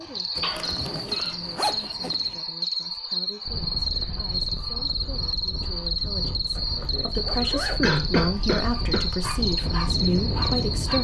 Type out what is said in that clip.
Of the precious fruit long hereafter to proceed from this new, quite external